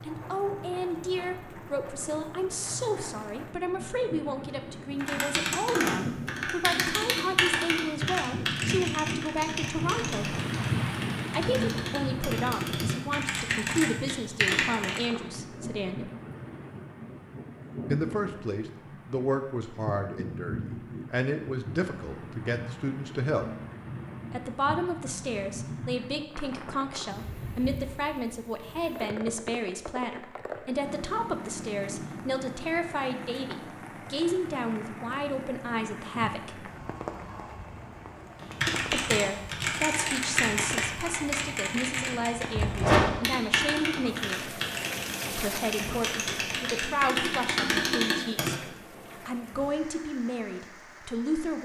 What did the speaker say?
And oh, Anne, dear, wrote Priscilla, I'm so sorry, but I'm afraid we won't get up to Green Gables at all now. For by the time Auntie's ankle is well, she will have to go back to Toronto. I think he only put it on because he wanted to conclude a business deal with Farmer Andrews, said Andy. In the first place, the work was hard and dirty, and it was difficult to get the students to help. At the bottom of the stairs lay a big pink conch shell amid the fragments of what had been Miss Barry's platter, and at the top of the stairs knelt a terrified Davy, gazing down with wide-open eyes at the havoc. But there, that speech sounds as pessimistic as Mrs. Eliza Andrews, and I'm ashamed of making it. Her head important, with a proud flush on her thin cheeks. I'm going to be married to Luther